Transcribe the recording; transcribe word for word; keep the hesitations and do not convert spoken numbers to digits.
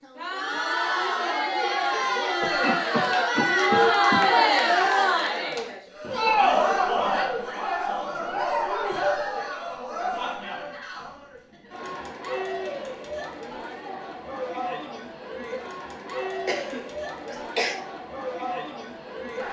(no speech)